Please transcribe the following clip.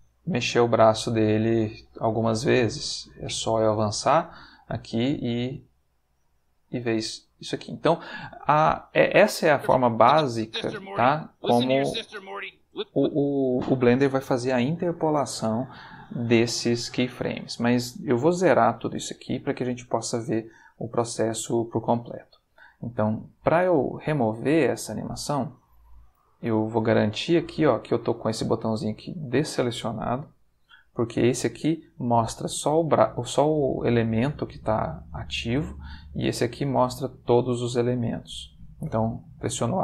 mexer o braço dele algumas vezes. É só eu avançar aqui e ver isso aqui. Então, essa é a forma básica, tá? Como o Blender vai fazer a interpolação desses keyframes. Mas eu vou zerar tudo isso aqui para que a gente possa ver o processo por completo. Então, para eu remover essa animação, eu vou garantir aqui, ó, que eu estou com esse botãozinho aqui desselecionado, porque esse aqui mostra só o elemento que está ativo e esse aqui mostra todos os elementos. Então, pressiono